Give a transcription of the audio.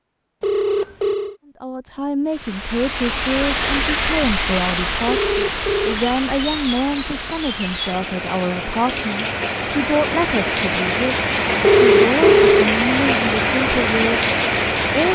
spent our time making caricatures and preparing for our departure when a young man presented himself at our apartment. He brought letters to visit. He wore a kimono indicator with